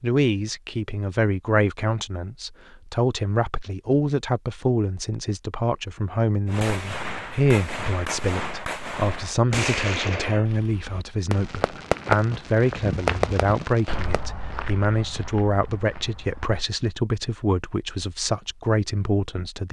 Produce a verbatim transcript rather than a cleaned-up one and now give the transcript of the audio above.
Louise, keeping a very grave countenance, told him rapidly all that had befallen since his departure from home in the morning. "Here," replied Spilett, after some hesitation tearing a leaf out of his notebook, and, very cleverly, without breaking it, he managed to draw out the wretched yet precious little bit of wood which was of such great importance to the